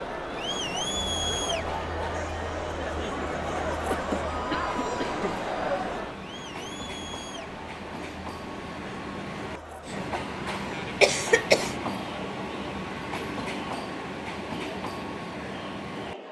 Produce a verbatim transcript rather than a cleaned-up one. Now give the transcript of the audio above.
(no speech)